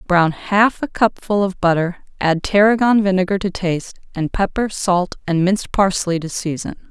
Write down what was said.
Brown half a cupful of butter, add tarragon vinegar to taste, and pepper, salt, and minced parsley to season.